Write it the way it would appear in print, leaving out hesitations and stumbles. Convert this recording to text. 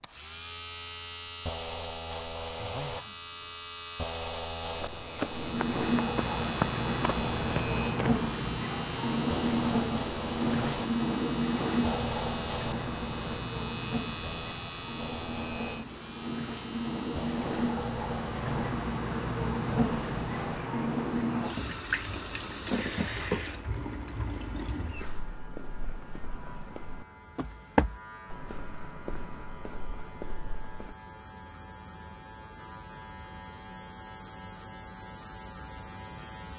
(no speech)